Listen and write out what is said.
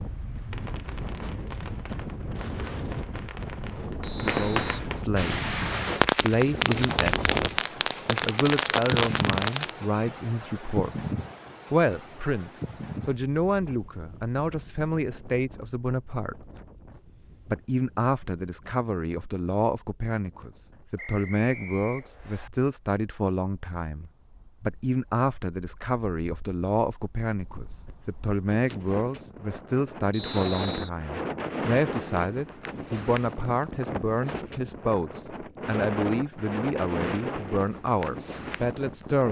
Behold, Slave. Slave is in action. As a village elder of mine writes in his report: "Well, Prince, so Genoa and Lucca are now just family estates of the Bonapartes. But even after the discovery of the law of Copernicus, the Ptolemaic worlds were still studied for a long time. But even after the discovery of the law of Copernicus, the Ptolemaic worlds were still studied for a long time. They have decided that Bonaparte has burned his boats, and I believe that we are ready to burn ours. Bad let's stir